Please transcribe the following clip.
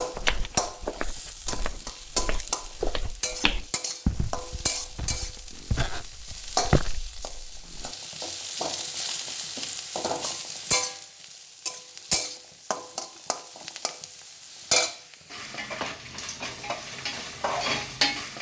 (no speech)